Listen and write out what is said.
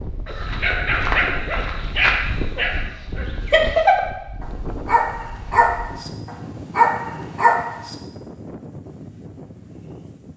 (no speech)